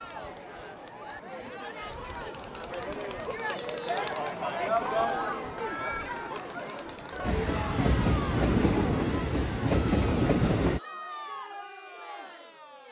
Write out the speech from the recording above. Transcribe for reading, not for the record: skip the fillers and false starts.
(no speech)